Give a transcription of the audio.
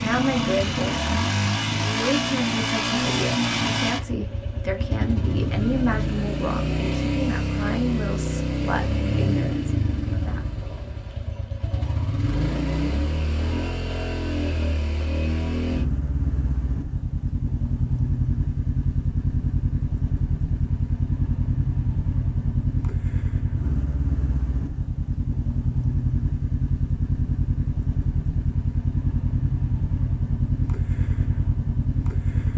Now my grand question. Really can be such an idiot to fancy there can be any imaginable wrong in keeping that prying little slut in ignorance of that?